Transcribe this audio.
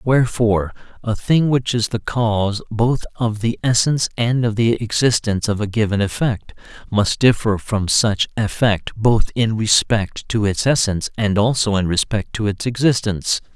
Wherefore, a thing which is the cause both of the essence and of the existence of a given effect must differ from such effect both in respect to its essence and also in respect to its existence.